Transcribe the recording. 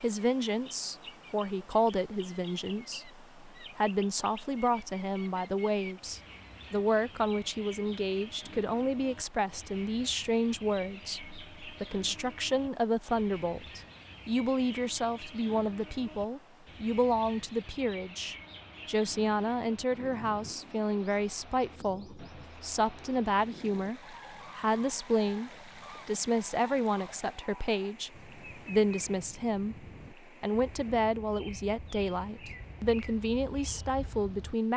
His vengeance, for he called it his vengeance, had been softly brought to him by the waves. The work on which he was engaged could only be expressed in these strange words: the construction of a thunderbolt. You believe yourself to be one of the people. You belong to the peerage. Josiana entered her house feeling very spiteful, supped in a bad humor, had the spleen, dismissed everyone except her page, then dismissed him, and went to bed while it was yet daylight, then conveniently stifled between